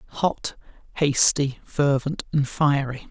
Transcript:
hot, hasty, fervent and fiery.